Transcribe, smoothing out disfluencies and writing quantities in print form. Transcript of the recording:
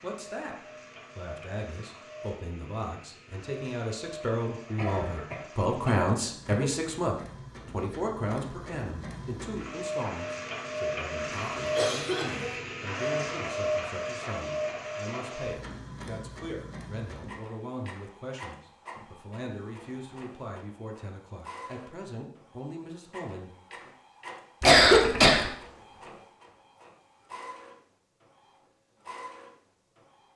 What's that? Laughed Agnes, opening the box and taking out a 6-barreled revolver. 12 crowns every 6 months. 24 crowns per annum in 2 installments. I must pay it. That's clear. Redhill overwhelmed him with questions. But Philander refused to reply before 10 o'clock. At present, only Mrs. Holman.